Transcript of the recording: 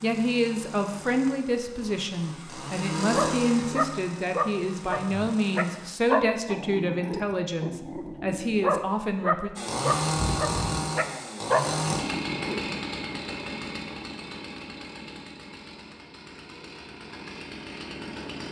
Yet he is of friendly disposition, and it must be insisted that he is by no means so destitute of intelligence as he is often represented.